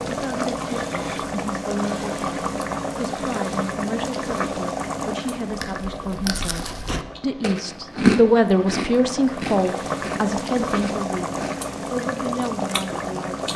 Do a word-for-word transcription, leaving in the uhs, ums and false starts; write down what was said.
his pride in the commercial circle which he had established for himself. To the east, the weather was piercing cold as it had been for weeks. Over below the